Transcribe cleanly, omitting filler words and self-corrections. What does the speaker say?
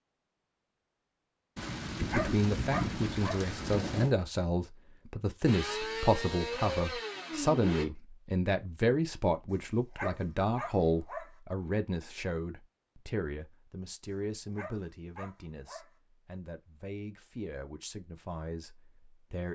being the fact which interests us and ourselves, but the thinnest possible cover. Suddenly, in that very spot which looked like a dark hole, a redness showed. Interior, the mysterious immobility of emptiness, and that vague fear which signifies there